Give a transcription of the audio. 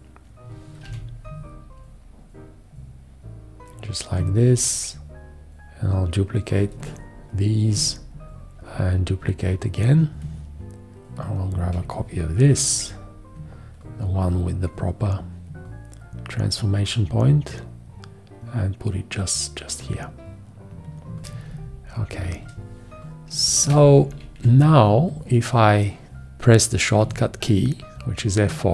Just like this, and I'll duplicate these and duplicate again. I will grab a copy of this, the one with the proper transformation point, and put it just here. Okay, so now if I press the shortcut key, which is F4,